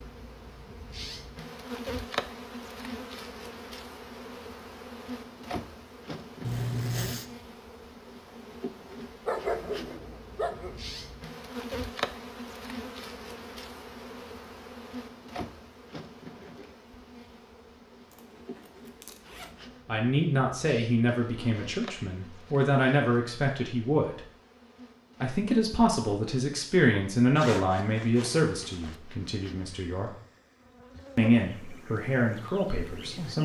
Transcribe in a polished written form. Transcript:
I need not say he never became a churchman, or that I never expected he would. I think it is possible that his experience in another line may be of service to you, continued Mr. York. In, her hair in curl papers,